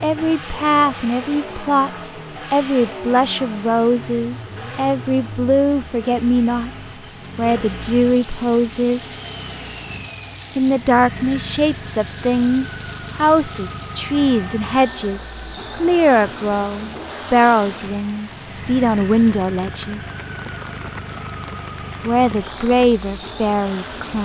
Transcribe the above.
Every path and every plot, every blush of roses, every blue forget-me-not, where the dew reposes. In the darkness shapes of things, houses, trees, and hedges, clearer grow, sparrows' wings beat on window ledges, where the braver fairies climb.